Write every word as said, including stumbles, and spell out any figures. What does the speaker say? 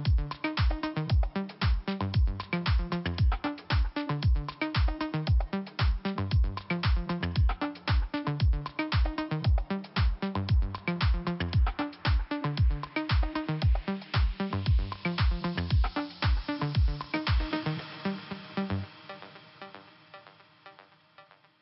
(no speech)